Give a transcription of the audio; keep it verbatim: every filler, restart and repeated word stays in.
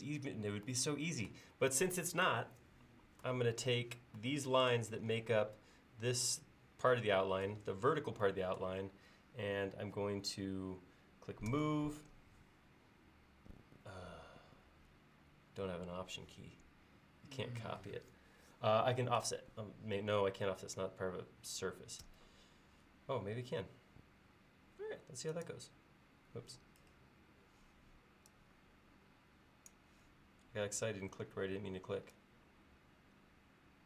even it would be so easy. But since it's not, I'm going to take these lines that make up this part of the outline, the vertical part of the outline, and I'm going to click move. Uh, don't have an option key. You can't mm-hmm. copy it. Uh, I can offset. Um, may, no, I can't offset. It's not part of a surface. Oh, maybe I can. All right, let's see how that goes. Whoops. I got excited and clicked where I didn't mean to click.